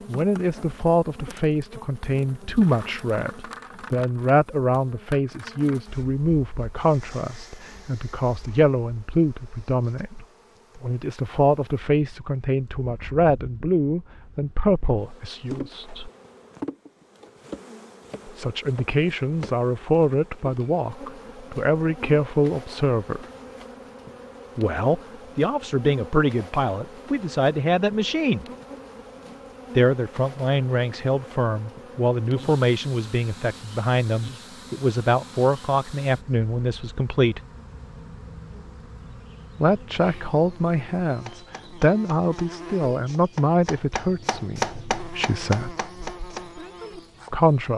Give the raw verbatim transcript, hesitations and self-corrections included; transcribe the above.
When it is the fault of the face to contain too much red, then red around the face is used to remove by contrast and to cause the yellow and blue to predominate. When it is the fault of the face to contain too much red and blue, then purple is used. Such indications are afforded by the walk to every careful observer. Well, the officer being a pretty good pilot, we decided to have that machine. There, their front line ranks held firm, while the new formation was being effected behind them. It was about four o'clock in the afternoon when this was complete. Let Jack hold my hands, then I'll be still and not mind if it hurts me, she said. Contra